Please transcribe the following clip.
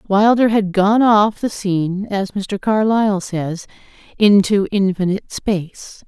Wilder had gone off the scene, as Mr. Carlyle says, into infinite space.